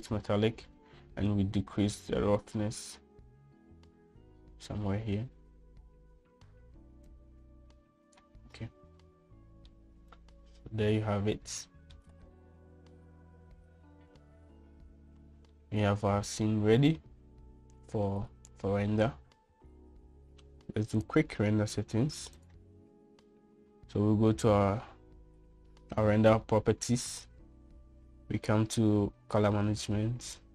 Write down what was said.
metallic, and we decrease the roughness somewhere here. Okay, so there you have it. We have our scene ready for render. Let's do quick render settings. So we'll go to our render properties. We come to color management,